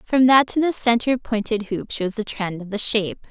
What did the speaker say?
From that to the center pointed hoop shows the trend of the shape.